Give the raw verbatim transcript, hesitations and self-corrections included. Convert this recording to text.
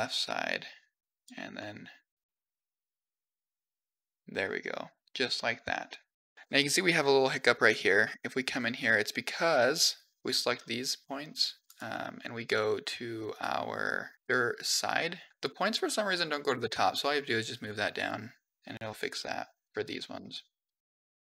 left side, and then there we go, just like that. Now you can see we have a little hiccup right here. If we come in here, it's because we select these points um, and we go to our other side. The points for some reason don't go to the top, so all you have to do is just move that down and it'll fix that for these ones.